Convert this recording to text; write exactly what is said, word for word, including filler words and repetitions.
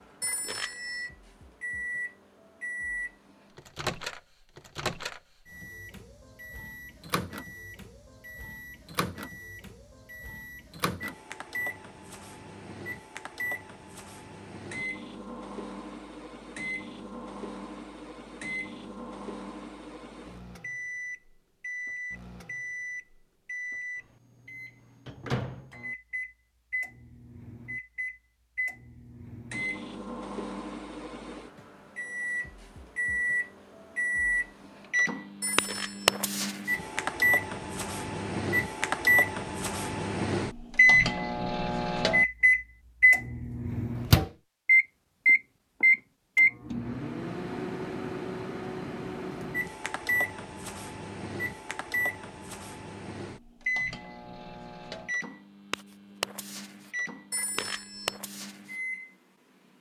(no speech)